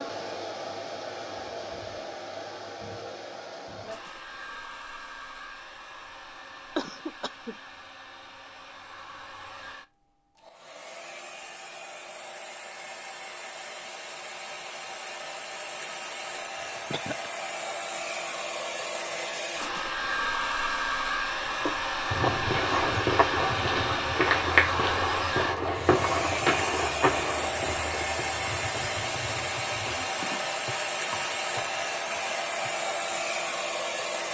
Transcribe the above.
(no speech)